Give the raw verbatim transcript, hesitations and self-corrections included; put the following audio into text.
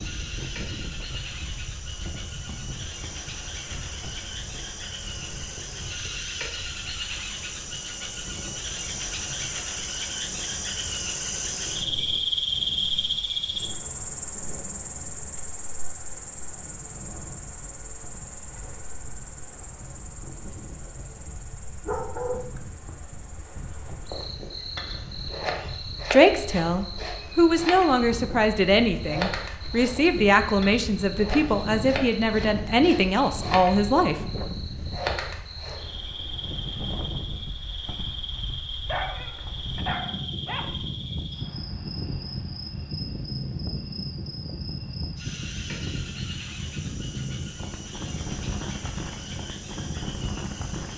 Drakestail, who was no longer surprised at anything, received the acclamations of the people as if he had never done anything else all his life.